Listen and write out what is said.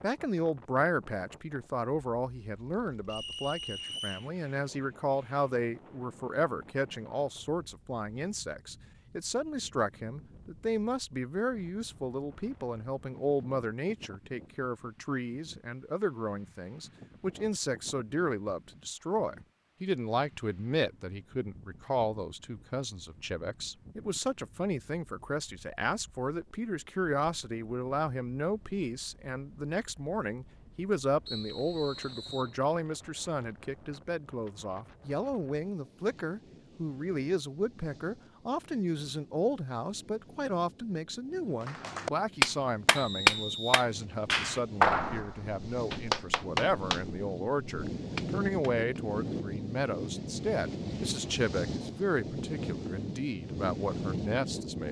Back in the old briar patch, Peter thought over all he had learned about the flycatcher family, and as he recalled how they were forever catching all sorts of flying insects, it suddenly struck him that they must be very useful little people in helping Old Mother Nature take care of her trees and other growing things, which insects so dearly love to destroy. He didn't like to admit that he couldn't recall those two cousins of Chebec's. It was such a funny thing for Cresty to ask for that Peter's curiosity would allow him no peace, and the next morning he was up in the old orchard before jolly Mr. Sun had kicked his bedclothes off. Yellow Wing the Flicker, who really is a woodpecker, often uses an old house, but quite often makes a new one. Blacky saw him coming and was wise enough to suddenly appear to have no interest whatever in the old orchard, turning away toward the green meadows instead. Mrs. Chebec is very particular indeed about what her nest is made